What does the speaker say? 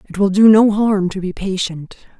It will do no harm to be patient.